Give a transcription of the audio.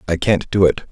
I can't do it.